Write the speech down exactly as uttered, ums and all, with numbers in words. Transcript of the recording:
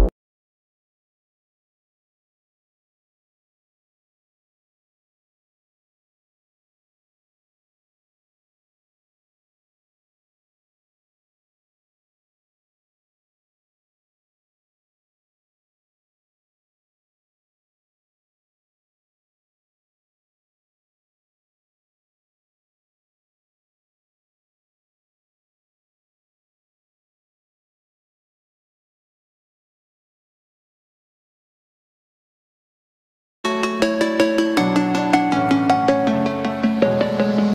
(no speech)